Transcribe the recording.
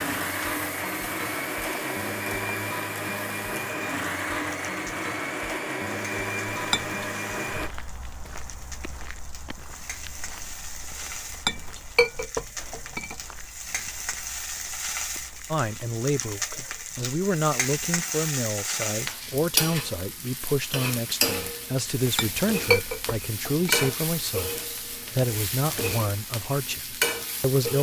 And labor worker. As we were not looking for a mill site or town site, we pushed on next door. As to this return trip, I can truly say for myself that it was not one of hardship. It was